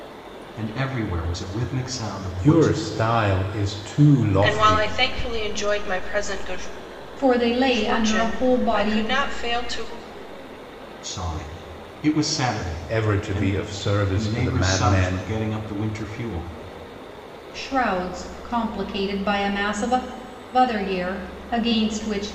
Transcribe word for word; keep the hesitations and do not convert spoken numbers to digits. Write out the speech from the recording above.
And everywhere was a rhythmic sound of Your voices. Style is too lofty. And while I thankfully enjoyed my present good for they lay under a whole body, I could not fail to sigh. It was Saturday. Ever to be of service to the madman. Getting up the winter fuel. Shrouds, complicated by a mass of other gear, against which